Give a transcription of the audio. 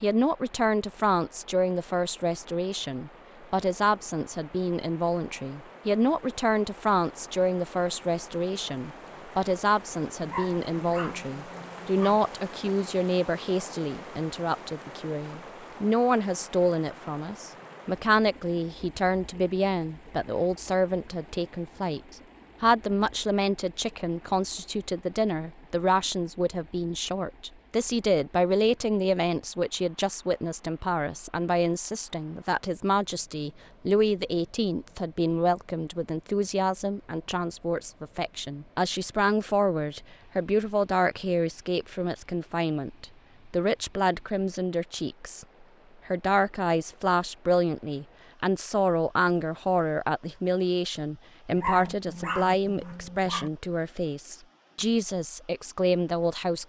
He had not returned to France during the First Restoration, but his absence had been involuntary. "Do not accuse your neighbour hastily," interrupted the curé. "No one has stolen it from us." Mechanically he turned to Bibiaine, but the old servant had taken flight. Had the much lamented chicken constituted the dinner, the rations would have been short. This he did by relating the events which he had just witnessed in Paris, and by insisting that His Majesty Louis XVIII had been welcomed with enthusiasm and transports of affection. As she sprang forward, her beautiful dark hair escaped from its confinement, the rich blood crimsoned her cheeks, her dark eyes flashed brilliantly, and sorrow, anger, horror at the humiliation imparted a sublime expression to her face. "Jesus!" exclaimed the old house